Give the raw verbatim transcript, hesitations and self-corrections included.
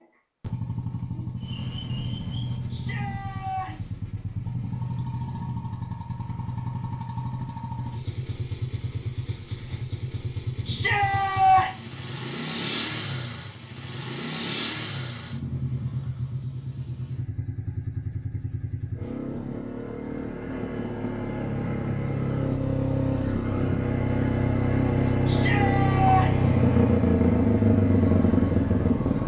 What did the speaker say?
Shit!